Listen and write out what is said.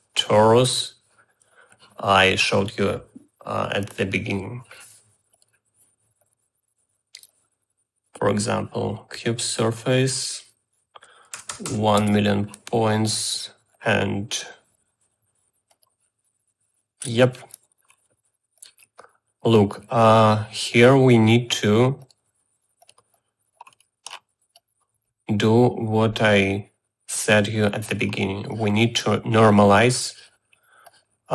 torus I showed you at the beginning. For example, cube surface, 1 million points, and yep. Look, here we need to do what I said here at the beginning. We need to normalize